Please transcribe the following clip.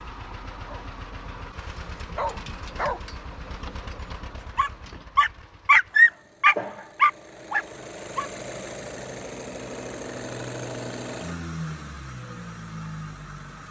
(no speech)